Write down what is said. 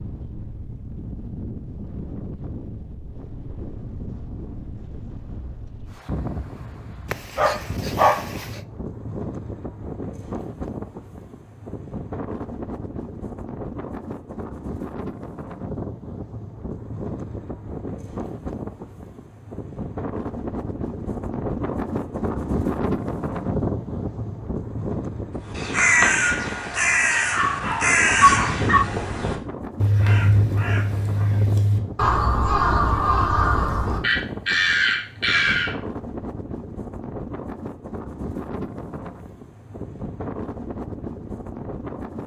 (no speech)